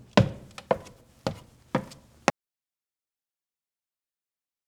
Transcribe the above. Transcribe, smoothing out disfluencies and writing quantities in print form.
(no speech)